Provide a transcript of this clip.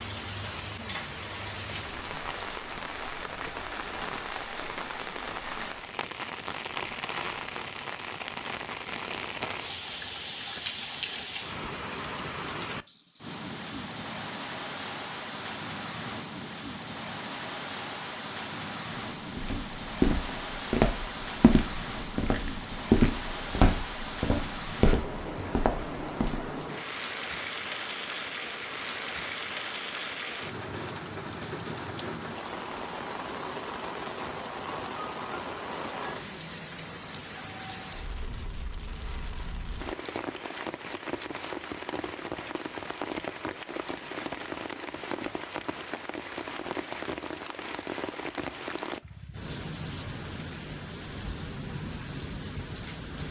(no speech)